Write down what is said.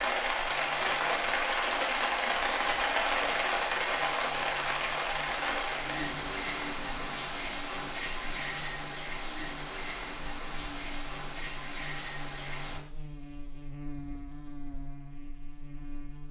(no speech)